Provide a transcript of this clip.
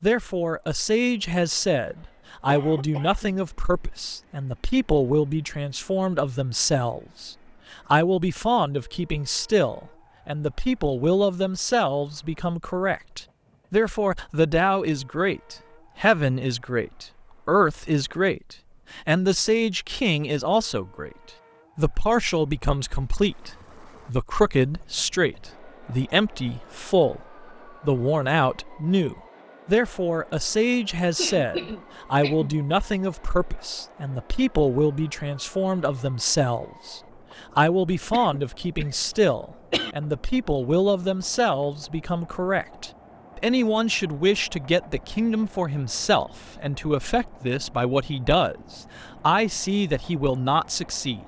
Therefore a sage has said, I will do nothing of purpose, and the people will be transformed of themselves. I will be fond of keeping still, and the people will of themselves become correct. Therefore the Tao is great, heaven is great, earth is great, and the sage king is also great. The partial becomes complete, the crooked straight, the empty full, the worn out new. Therefore a sage has said, I will do nothing of purpose, and the people will be transformed of themselves. I will be fond of keeping still, and the people will of themselves become correct. Anyone should wish to get the kingdom for himself, and to effect this by what he does. I see that he will not succeed.